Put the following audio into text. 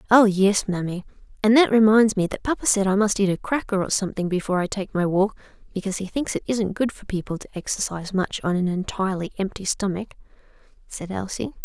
Oh yes, Mummy. And that reminds me that Papa said I must eat a cracker or something before I take my walk, because he thinks it isn't good for people to exercise much on an entirely empty stomach, said Elsie.